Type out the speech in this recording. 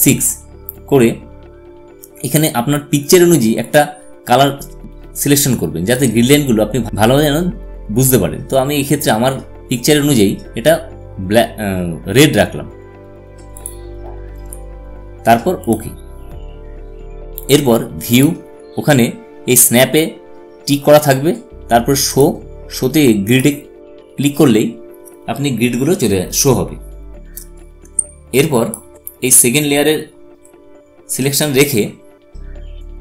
6 করে এখানে আপনার পিকচার অনুযায়ী একটা কালার সিলেকশন করবেন যাতে গ্রিন লাইনগুলো আপনি ভালোভাবে যেন বুঝতে পারেন। তো আমি এই ক্ষেত্রে আমার পিকচার অনুযায়ী এটা রেড রাখলাম, তারপর ওকে। এরপর ভিউ, ওখানে এই স্ন্যাপে টিক করা থাকবে, তারপর শোতে গ্রিডে ক্লিক করলেই আপনি গ্রিডগুলো শো হবে। এরপর এই সেকেন্ড লেয়ারের সিলেকশন রেখে